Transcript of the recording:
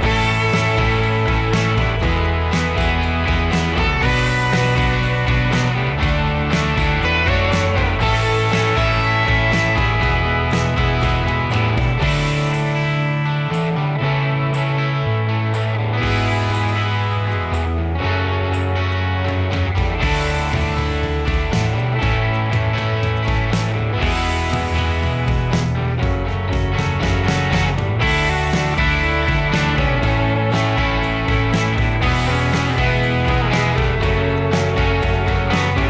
(no speech)